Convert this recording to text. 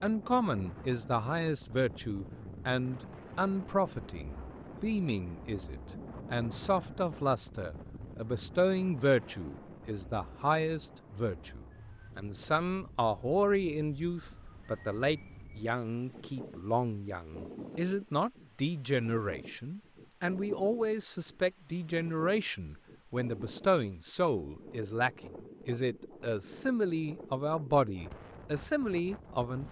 Uncommon is the highest virtue, and unprofiting; beaming is it, and soft of lustre; a bestowing virtue is the highest virtue. And some are hoary in youth, but the late young keep long young. Is it not degeneration? And we always suspect degeneration when the bestowing soul is lacking. Is it a simile of our body, a simile of an